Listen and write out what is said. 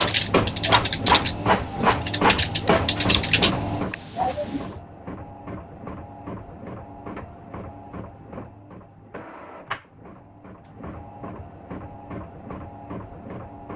(no speech)